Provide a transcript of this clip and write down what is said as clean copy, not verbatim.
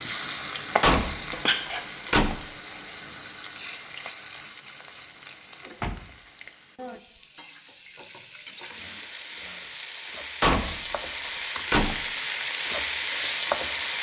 (no speech)